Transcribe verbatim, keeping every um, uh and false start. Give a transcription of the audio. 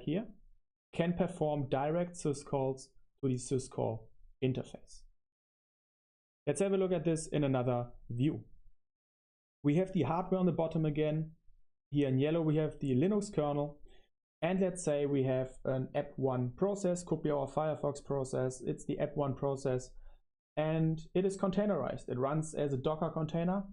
here can perform direct syscalls to the syscall interface. Let's have a look at this in another view. We have the hardware on the bottom again. Here in yellow we have the Linux kernel, and let's say we have an app one process, could be our Firefox process. It's the app one process, and it is containerized. It runs as a Docker container